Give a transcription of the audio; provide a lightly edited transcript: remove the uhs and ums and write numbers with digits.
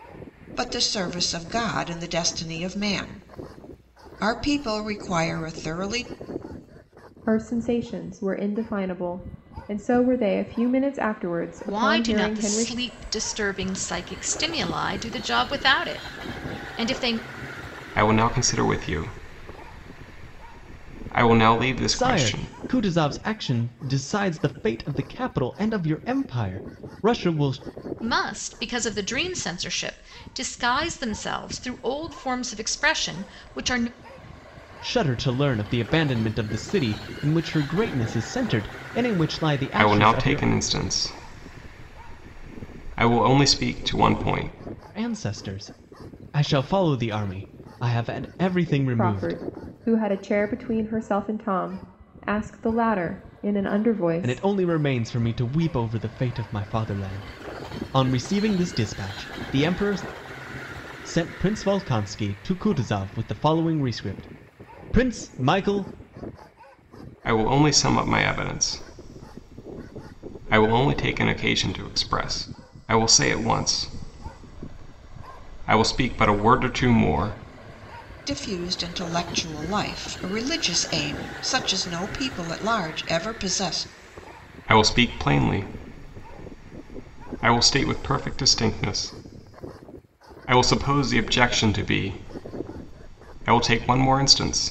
but the service of God and the destiny of man. Our people require a thoroughly... Her sensations were indefinable, and so were they a few minutes afterwards. Why do not the sleep-disturbing psychic stimuli do the job without it? And if they... I will now consider with you. I will now leave this question. Kutuzov's action decides the fate of the capital and of your empire. Russia will... must, because of the dream censorship, disguise themselves through old forms of expression which are... Shudder to learn of the abandonment of the city in which her greatness is centered, and in which lie the actions. I will now take an instance. I will only speak to one point. Ancestors. I shall follow the army. I have had everything removed. Crawford, who had a chair between herself and Tom, asked the latter in an undervoice. And it only remains for me to weep over the fate of my fatherland. On receiving this dispatch, the Emperor sent Prince Volkonsky to Kutuzov with the following rescript. Prince Michael... I will only sum up my evidence. I will only take an occasion to express. I will say it once. I will speak but a word or two more. Diffused intellectual life, a religious aim, such as no people at large ever possess. I will speak plainly. I will state with perfect distinctness. I will suppose the objection to be. I will take one more instance.